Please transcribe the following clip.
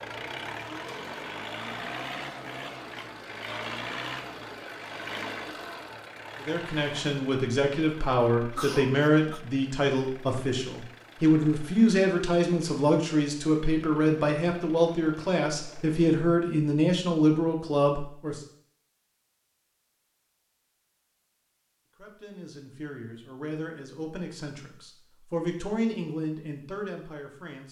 Their connection with executive power that they merit the title official. He would refuse advertisements of luxuries to a paper read by half the wealthier class if he had heard in the National Liberal Club or crept in as inferiors, or rather as open eccentrics. For Victorian England and Third Empire France,